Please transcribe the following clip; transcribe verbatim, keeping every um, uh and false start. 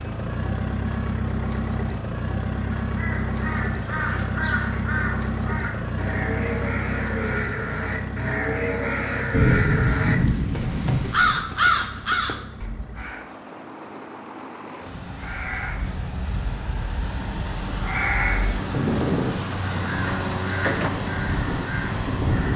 (no speech)